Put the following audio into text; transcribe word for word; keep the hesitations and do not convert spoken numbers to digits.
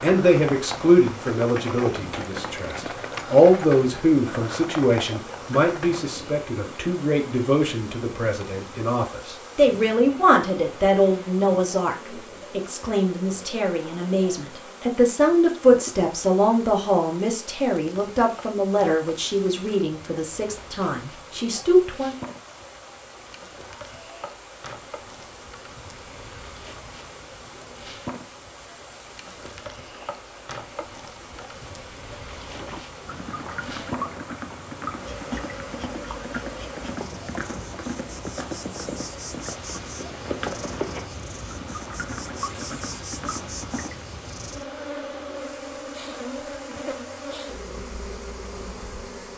and they have excluded from eligibility for this trust all those who, from situation, might be suspected of too great devotion to the President in office. They really wanted it, that old Noah's Ark, exclaimed Miss Terry in amazement. At the sound of footsteps along the hall, Miss Terry looked up from the letter which she was reading for the sixth time. She stooped one...